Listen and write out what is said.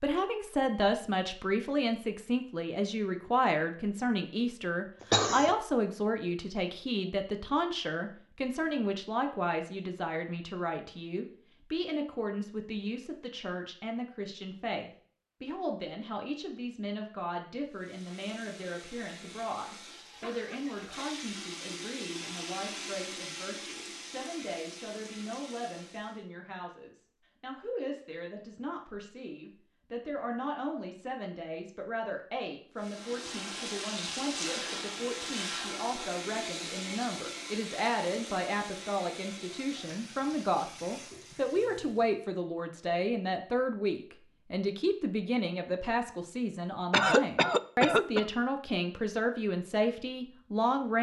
But having said thus much briefly and succinctly as you required concerning Easter, I also exhort you to take heed that the tonsure, concerning which likewise you desired me to write to you, be in accordance with the use of the church and the Christian faith. Behold then how each of these men of God differed in the manner of their appearance abroad, though their inward consciences agreed in the like grace of virtue. 7 days shall there be no leaven found in your houses. Now who is there that does not perceive that there are not only 7 days, but rather 8, from the 14th to the 21st, but the 14th be also reckoned in the number? It is added by apostolic institution from the gospel that we are to wait for the Lord's day in that 3rd week, and to keep the beginning of the Paschal season on the same. Praise of the eternal King preserve you in safety, long reign